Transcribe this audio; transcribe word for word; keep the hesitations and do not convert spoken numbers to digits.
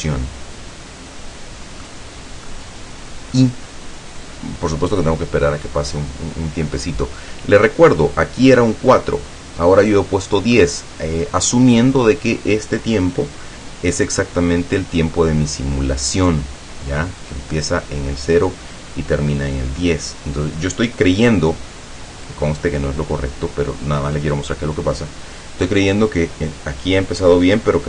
Y por supuesto que tengo que esperar a que pase un, un, un tiempecito. Les recuerdo, aquí era un cuatro, ahora yo he puesto diez, eh, asumiendo de que este tiempo es exactamente el tiempo de mi simulación, ya que empieza en el cero y termina en el diez. Entonces yo estoy creyendo, que conste que no es lo correcto, pero nada más le quiero mostrar qué es lo que pasa. Estoy creyendo que aquí ha empezado bien, pero que